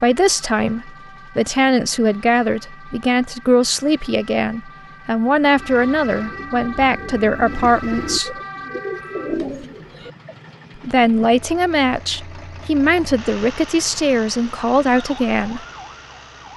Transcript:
By this time, the tenants who had gathered began to grow sleepy again, and one after another went back to their apartments. Then, lighting a match, he mounted the rickety stairs and called out again.